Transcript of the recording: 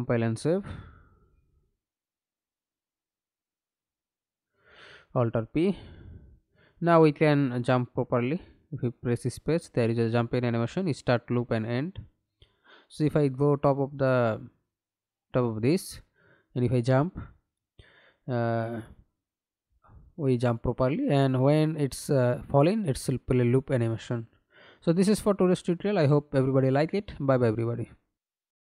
Compile and save. Alt P. Now we can jump properly. If you press space, there is a jump in animation, start, loop and end. So if I go top of this, and if I jump, we jump properly, and when it's falling, it's a loop animation. So this is for today's tutorial. I hope everybody like it. Bye bye everybody.